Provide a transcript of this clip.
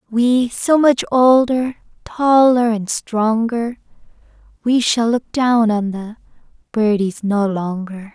We, so much older, taller and stronger, we shall look down on the birdies no longer.